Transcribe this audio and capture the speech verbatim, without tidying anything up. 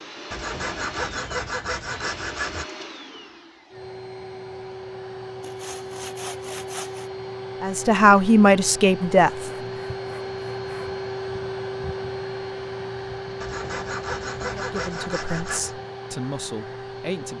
as to how he might escape death. Given to the prince. To muscle ain't to be